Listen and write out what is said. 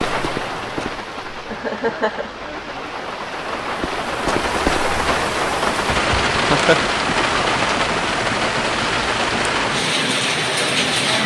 (no speech)